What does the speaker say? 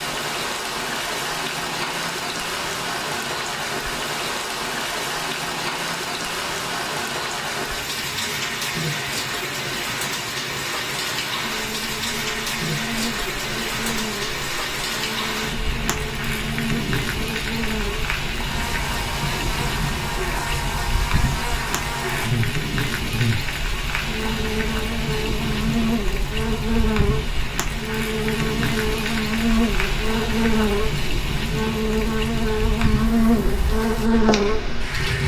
(no speech)